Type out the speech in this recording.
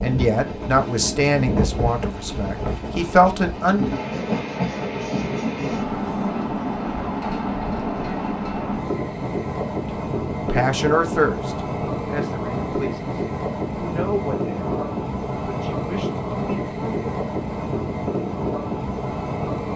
And yet, notwithstanding this want of respect, he felt an passion or thirst, as the reader pleases. You know what they are, but you wish to believe them.